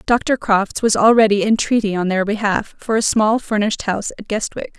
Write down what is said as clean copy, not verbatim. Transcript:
Dr. Crofts was already in treaty on their behalf for a small furnished house at Guestwick.